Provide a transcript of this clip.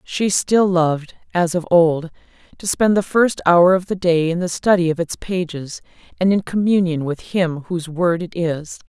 She still loved, as of old, to spend the first hour of the day in the study of its pages and in communion with Him whose word it is.